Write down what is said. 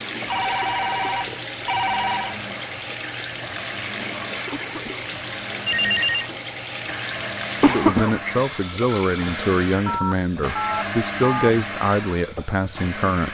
It was in itself exhilarating to her young commander, who still gazed idly at the passing current.